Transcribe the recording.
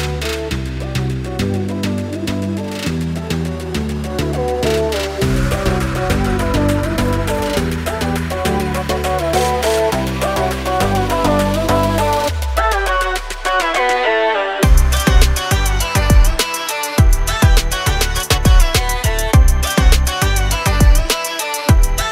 (no speech)